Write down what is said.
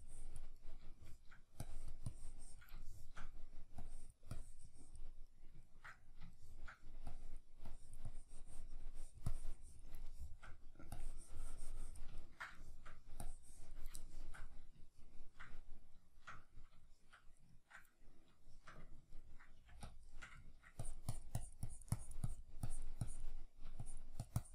(no speech)